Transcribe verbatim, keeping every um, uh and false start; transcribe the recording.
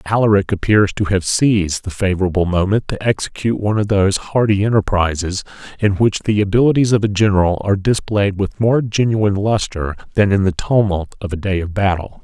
Alaric appears to have seized the favorable moment to execute one of those hardy enterprises in which the abilities of a general are displayed with more genuine luster than in the tumult of a day of battle.